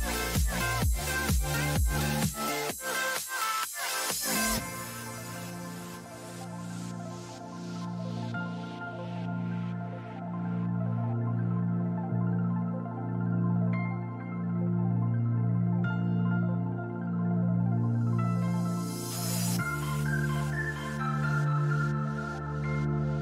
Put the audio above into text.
(no speech)